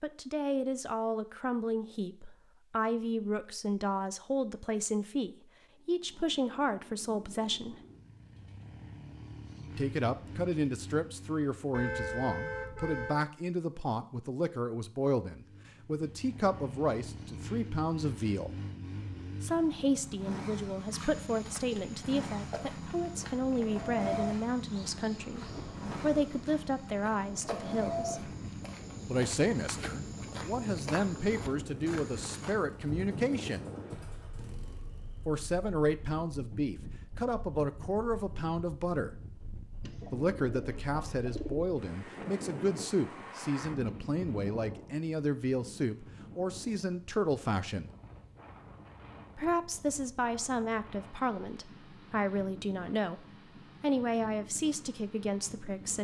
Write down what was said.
but today it is all a crumbling heap. Ivy, rooks, and daws hold the place in fee, each pushing hard for sole possession. Take it up, cut it into strips 3 or 4 inches long, put it back into the pot with the liquor it was boiled in, with a teacup of rice to 3 pounds of veal. Some hasty individual has put forth a statement to the effect that poets can only be bred in a mountainous country, where they could lift up their eyes to the hills. But I say, mister, what has them papers to do with a spirit communication? Or 7 or 8 pounds of beef, cut up about 1/4 pound of butter. The liquor that the calf's head is boiled in makes a good soup, seasoned in a plain way like any other veal soup, or seasoned turtle fashion. Perhaps this is by some act of Parliament. I really do not know. Anyway, I have ceased to kick against the pricks